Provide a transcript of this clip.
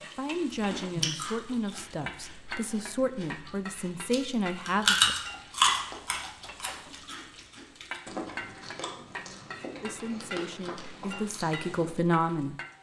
If I am judging an assortment of stuffs, this assortment, or the sensation I have of it, this sensation is the psychical phenomenon.